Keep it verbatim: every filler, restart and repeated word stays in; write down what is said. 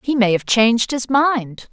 He may have changed his mind.